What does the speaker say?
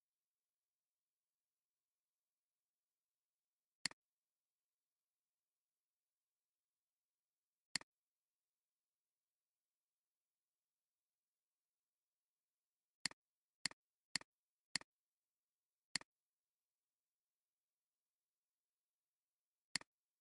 (no speech)